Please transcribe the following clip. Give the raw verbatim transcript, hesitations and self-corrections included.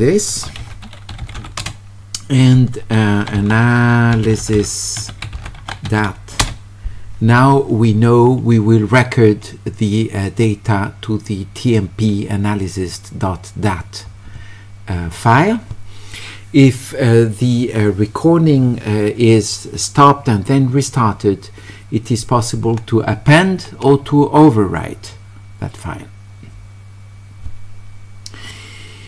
this, and uh, analysis that. Now we know we will record the uh, data to the T M P analysis.dat uh, file. If uh, the uh, recording uh, is stopped and then restarted, it is possible to append or to overwrite that file.